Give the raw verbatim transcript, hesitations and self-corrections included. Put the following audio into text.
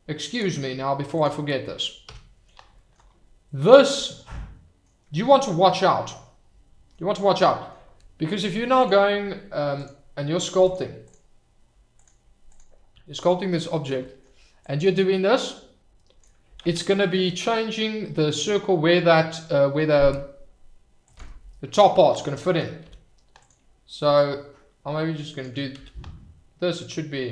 Excuse me now before I forget this. This, you want to watch out. You want to watch out. Because if you're now going um, and you're sculpting. You're sculpting this object. And you're doing this. It's going to be changing the circle where that, uh, where the, the top part's going to fit in. So I'm maybe just going to do this. It should be